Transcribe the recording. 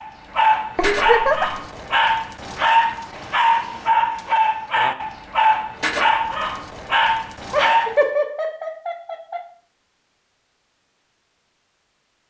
(no speech)